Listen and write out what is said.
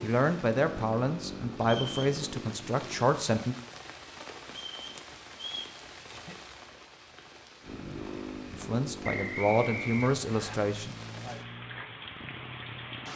He learned by their parlance and Bible phrases to construct short sentences. Influenced by the broad and humorous illustration.